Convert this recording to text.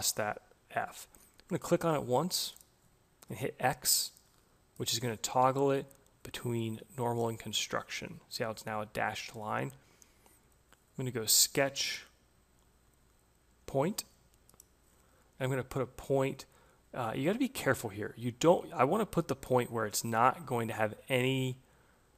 stat F. I'm going to click on it once and hit X, which is going to toggle it between normal and construction. See how it's now a dashed line? I'm going to go sketch point. I'm going to put a point. You got to be careful here. I want to put the point where it's not going to have any